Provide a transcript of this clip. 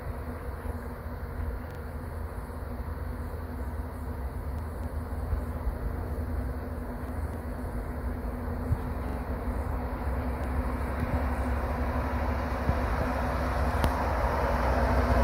(no speech)